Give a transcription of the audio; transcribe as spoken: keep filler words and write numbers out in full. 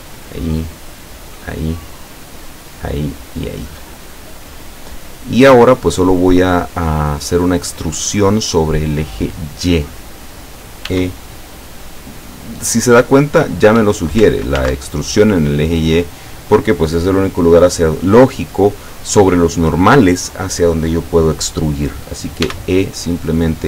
ahí, ahí, ahí y ahí. Y ahora pues solo voy a, a hacer una extrusión sobre el eje Y. E. Si se da cuenta, ya me lo sugiere la extrusión en el eje Y, porque pues es el único lugar hacia, lógico sobre los normales hacia donde yo puedo extruir. Así que E simplemente